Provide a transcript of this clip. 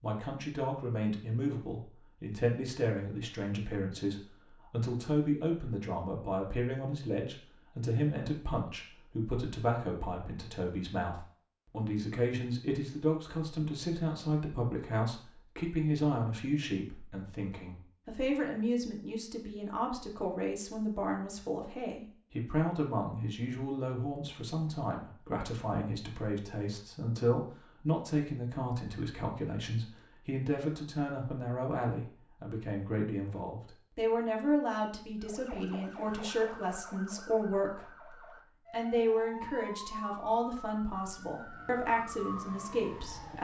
My country dog remained immovable, intently staring at these strange appearances, until Toby opened the drama by appearing on his ledge, and to him entered Punch, who put a tobacco pipe into Toby's mouth. On these occasions it is the dog's custom to sit outside the public house, keeping his eye on a few sheep and thinking. A favourite amusement used to be an obstacle race when the barn was full of hay. He prowled among his usual low haunts for some time, gratifying his depraved tastes, until, not taking the cart into his calculations, he endeavoured to turn up a narrow alley, and became greatly involved. They were never allowed to be disobedient or to shirk lessons or work, and they were encouraged to have all the fun possible. Of accidents and escapes,